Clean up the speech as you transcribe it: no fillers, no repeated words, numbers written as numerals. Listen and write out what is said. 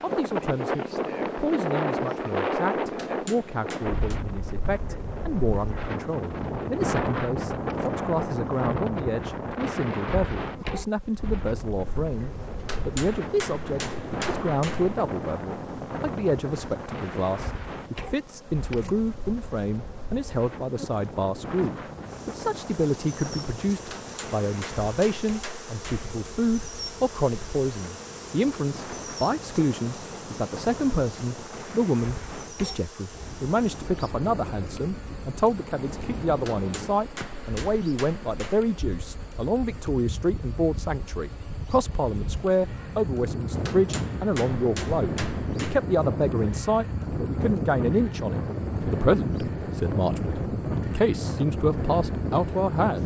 Of these alternatives, poisoning is much more exact, more calculable in its effect, and more under control. In the second place, foxglove is aground on the edge to a single bevel to snap into the bezel off rain, but the edge of this object is ground to a double bevel, like the edge of a spectacle glass, which fits into a groove in the frame and is held by the side bar screw. But such stability could be produced by only starvation, unsuitable food, or chronic poisoning. The inference, by exclusion, is that the second person, the woman, was Geoffrey, who managed to pick up another hansom and told the cabby to keep the other one in sight, and away we went like the very deuce, along Victoria Street and Broad Sanctuary, across Parliament Square, over Westminster Bridge, and along York Low. We kept the other beggar in sight, but we couldn't gain an inch on him. "For the present," said Marchmont, "the case seems to have passed out of our hands."